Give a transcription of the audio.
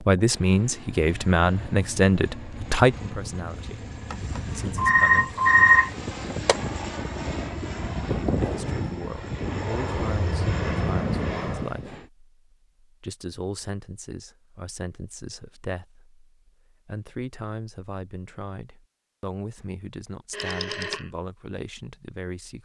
By this means, he gave to man an extended, Titan personality, since his coming, made the history of the world, all trials and trials of man's life, just as all sentences are sentences of death. And 3 times have I been tried, along with me who does not stand in symbolic relation to the very secret